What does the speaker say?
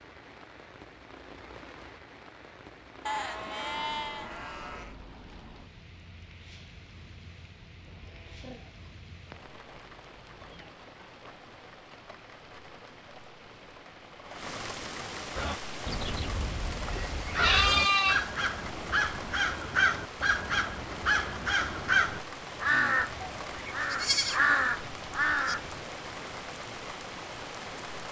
(no speech)